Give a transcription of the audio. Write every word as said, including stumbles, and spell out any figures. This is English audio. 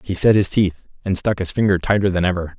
He set his teeth and stuck his finger tighter than ever.